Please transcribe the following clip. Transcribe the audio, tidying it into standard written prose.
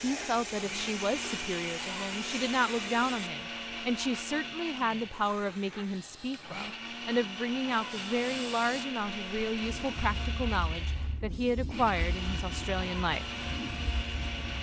He felt that if she was superior to him, she did not look down on him, and she certainly had the power of making him speak well, and of bringing out the very large amount of real useful practical knowledge that he had acquired in his Australian life.